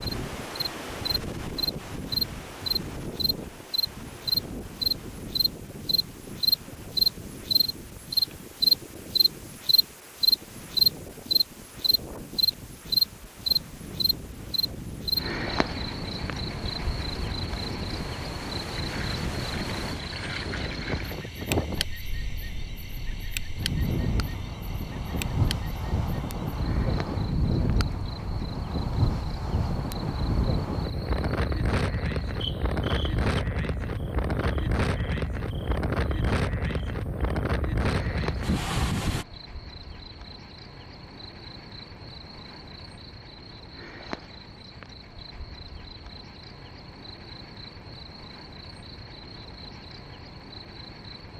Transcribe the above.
(no speech)